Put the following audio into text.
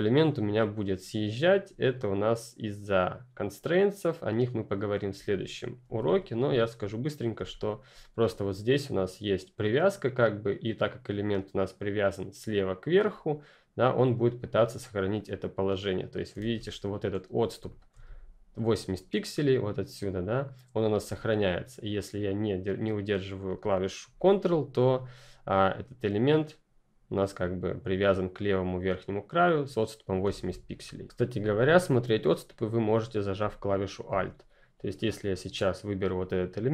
элемент у меня будет съезжать. Это у нас из-за constraints. О них мы поговорим в следующем уроке. Но я скажу быстренько, что просто вот здесь у нас есть привязка как бы. И так как элемент у нас привязан слева кверху, да, он будет пытаться сохранить это положение. То есть вы видите, что вот этот отступ 80 пикселей вот отсюда, да, он у нас сохраняется. И если я не удерживаю клавишу Ctrl, то этот элемент у нас как бы привязан к левому верхнему краю с отступом 80 пикселей. Кстати говоря, смотреть отступы вы можете, зажав клавишу Alt. То есть если я сейчас выберу вот этот элемент,